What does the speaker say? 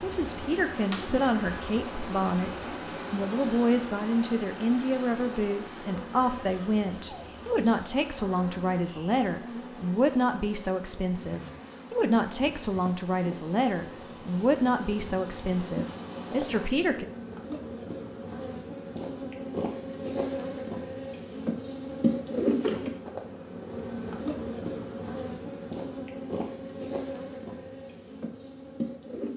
Mrs. Peterkins put on her cape bonnet, and the little boys got into their india-rubber boots, and off they went. It would not take so long to write his letter, and would not be so expensive. It would not take so long to write his letter, and would not be so expensive. Mr. Peterkins...